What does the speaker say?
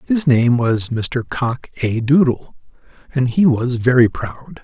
His name was Mr. Cock-A-Doodle, and he was very proud.